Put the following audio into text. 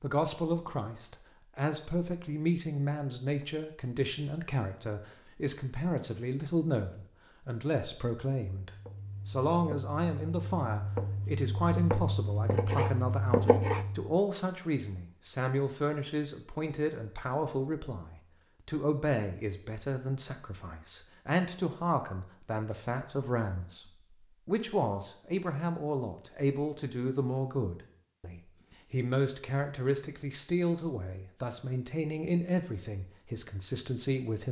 The Gospel of Christ, as perfectly meeting man's nature, condition and character, is comparatively little known and less proclaimed. So long as I am in the fire, it is quite impossible I can pluck another out of it. To all such reasoning, Samuel furnishes a pointed and powerful reply. To obey is better than sacrifice, and to hearken than the fat of rams. Which was, Abraham or Lot, able to do the more good? He most characteristically steals away, thus maintaining in everything his consistency with himself.